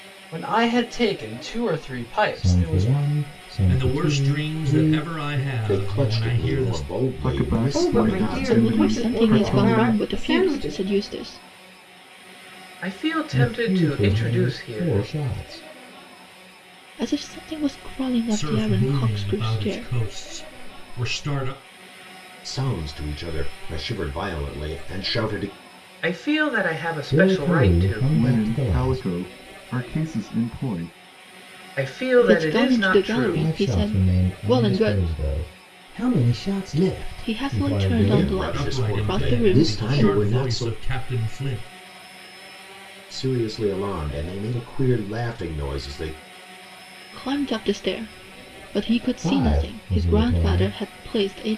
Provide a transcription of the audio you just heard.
When I had taken 2 or 3 pipes, it was one. And the worst dreams that ever I have when I hear this. Oh, but my dear, it looks like something has gone wrong with the fuse, said Eustace. I feel tempted to introduce here. As if something was crawling up the iron corkscrew stair. Or start up. Sounds to each other. I shivered violently and shouted. I feel that I have a special right to. Lennon, Calico, our case is in point. I feel that it is not true. He said, well and good. How many shots left? He hastily turned on the lights across the room. This time it was not so Captain Flint. Seriously alarmed, and they made a queer laughing noise as they climbed up the stair. But he could see nothing. His grandfather had placed a